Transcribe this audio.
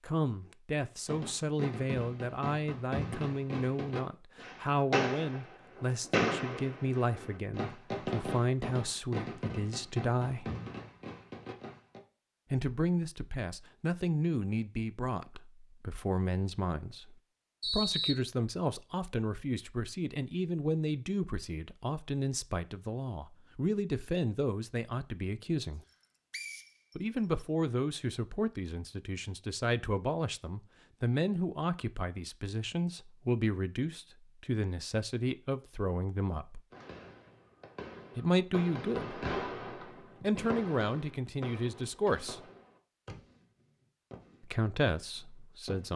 Come, death so subtly veiled that I thy coming know not how or when, lest it should give me life again, to find how sweet it is to die. And to bring this to pass, nothing new need be brought before men's minds. Prosecutors themselves often refuse to proceed, and even when they do proceed, often in spite of the law, really defend those they ought to be accusing. But even before those who support these institutions decide to abolish them, the men who occupy these positions will be reduced to the necessity of throwing them up. It might do you good. And turning round, he continued his discourse. The Countess said something.